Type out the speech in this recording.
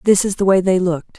This is the way they looked.